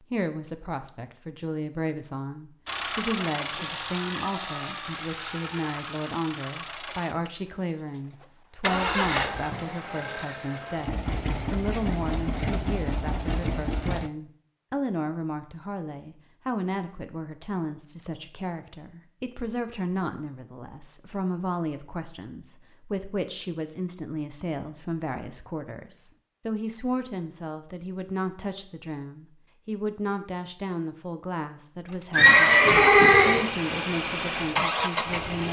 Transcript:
Here was a prospect for Julia Brabazon, to be led to the same altar at which she had married Lord Ongar, by Archie Clavering, 12 months after her first husband's death, in little more than 2 years after her first wedding! Elinor remarked to Harleigh how inadequate were her talents to such a character. It preserved her not, nevertheless, from a volley of questions, with which she was instantly assailed from various quarters. Though he swore to himself that he would not touch the dram, he would not dash down the full glass that was held to anything would make the difference of considerably